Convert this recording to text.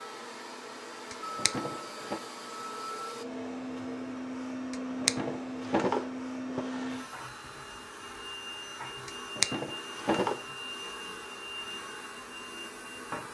(no speech)